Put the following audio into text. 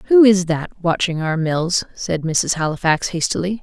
"Who is that watching our mills?" said Mrs. Halifax hastily.